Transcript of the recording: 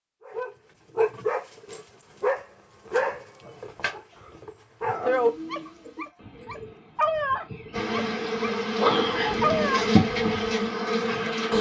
Throw.